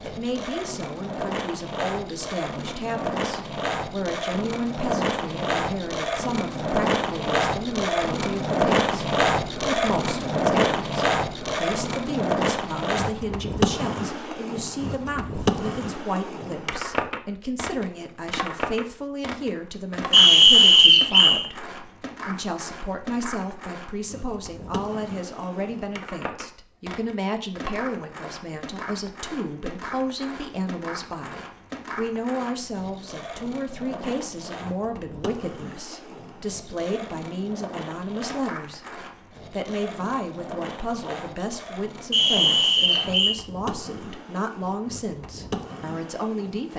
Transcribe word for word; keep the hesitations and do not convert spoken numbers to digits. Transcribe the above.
It may be so in countries of old established habits, where a genuine peasantry have inherited some of the practical wisdom and reality of things, with most of its errors. Place the beard as far as the hinge of the chest, and you see the mouth with its white lips. In considering it, I shall faithfully adhere to the method I have hitherto followed, and shall support myself by presupposing all that has already been advanced. You can imagine the periwinkle's mantle as a tube enclosing the animal's body. We know ourselves of two or three cases of morbid wickedness, displayed by means of anonymous letters, that may vie with what puzzled the best wits of France in a famous lawsuit not long since. Are its only defects